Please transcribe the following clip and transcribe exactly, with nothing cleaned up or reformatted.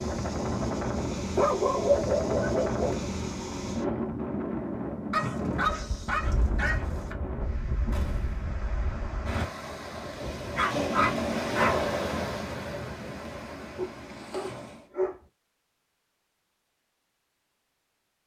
(no speech)